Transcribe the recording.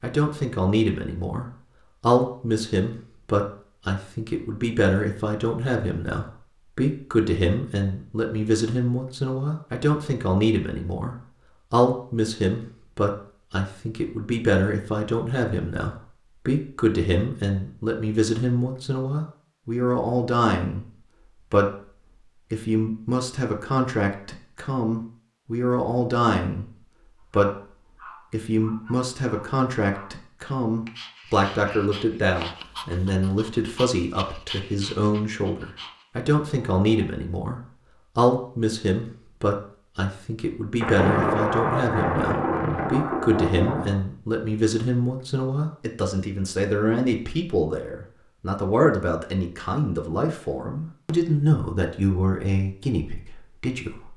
I don't think I'll need him anymore. I'll miss him, but I think it would be better if I don't have him now. Be good to him and let me visit him once in a while. I don't think I'll need him anymore. I'll miss him, but I think it would be better if I don't have him now. Be good to him and let me visit him once in a while. We are all dying, but if you must have a contract, come. We are all dying, but if you must have a contract, come. Black Doctor looked at Dao and then lifted Fuzzy up to his own shoulder. I don't think I'll need him anymore. I'll miss him, but I think it would be better if I don't have him now. Be good to him and let me visit him once in a while. It doesn't even say there are any people there. Not a word about any kind of life form. I didn't know that you were a guinea pig, did you?